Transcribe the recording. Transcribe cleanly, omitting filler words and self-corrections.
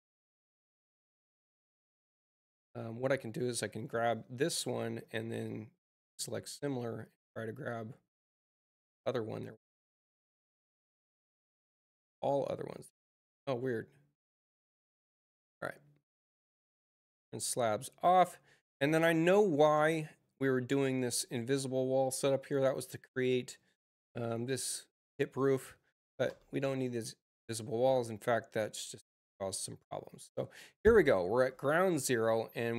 What I can do is I can grab this one and then select similar, and try to grab other one there. All other ones. Oh, weird. All right. And slabs off. And then I know why we were doing this invisible wall setup here. That was to create this hip roof, but we don't need these visible walls. In fact, that's just caused some problems. So here we go. We're at ground zero and